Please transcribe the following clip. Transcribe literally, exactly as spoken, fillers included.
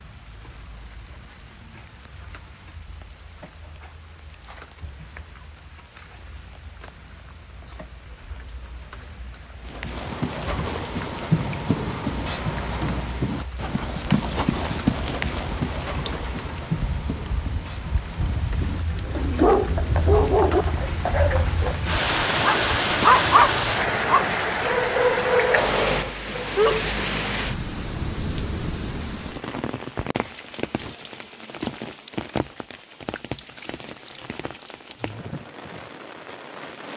(no speech)